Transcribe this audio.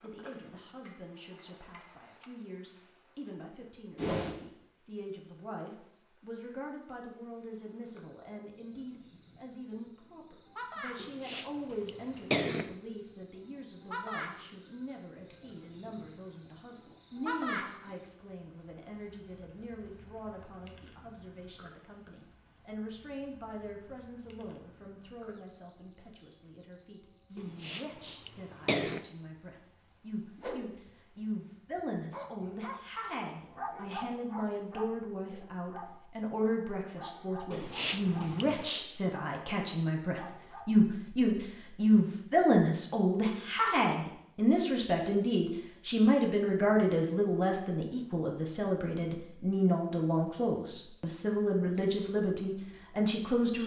The age of the husband should surpass by a few years, even by 15 or 20. The age of the wife was regarded by the world as admissible, and indeed as even proper. But she had always entered the belief that the years of the wife should never exceed in number those of the husband. "Name it!" I exclaimed with an energy that had nearly drawn upon us the observation of the company, and restrained by their presence alone from throwing myself impetuously at her feet. "You wretch," said I, catching my breath. You villainous old hag!" I handed my adored wife out and ordered breakfast forthwith. "You wretch," said I, catching my breath. You villainous old hag!" In this respect, indeed, she might have been regarded as little less than the equal of the celebrated Ninon de l'Enclos, of civil and religious liberty, and she closed her